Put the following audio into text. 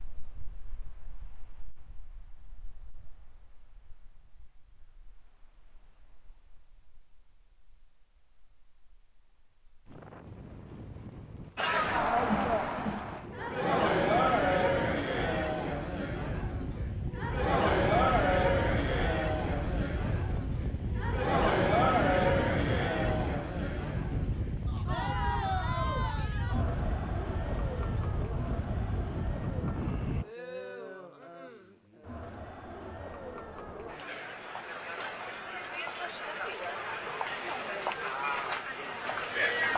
(no speech)